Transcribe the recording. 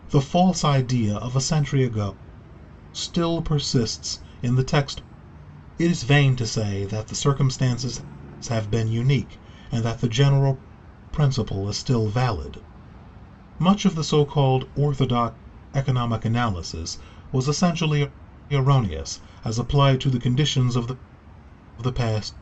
The false idea of a century ago still persists in the text. It is vain to say that the circumstances have been unique and that the general principle is still valid. Much of the so-called orthodox economic analysis was essentially erroneous as applied to the conditions of the past